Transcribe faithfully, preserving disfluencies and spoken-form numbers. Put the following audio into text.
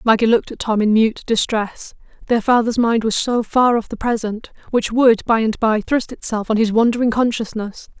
Maggie looked at Tom in mute distress. Their father's mind was so far off the present, which would by and by thrust itself on his wandering consciousness,